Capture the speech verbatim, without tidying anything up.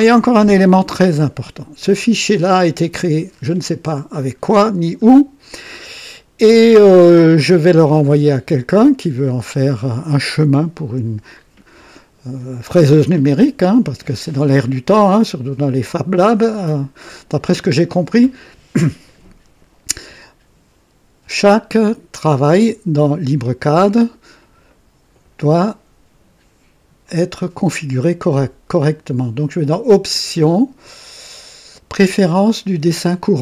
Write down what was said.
Il y a encore un élément très important. Ce fichier-là a été créé, je ne sais pas avec quoi ni où, et euh, je vais le renvoyer à quelqu'un qui veut en faire un chemin pour une euh, fraiseuse numérique, hein, parce que c'est dans l'air du temps, hein, surtout dans les Fab Labs, euh, d'après ce que j'ai compris. Chaque travail dans LibreCAD doit être configuré correct, correctement. Donc je vais dans Options, Préférences du dessin courant.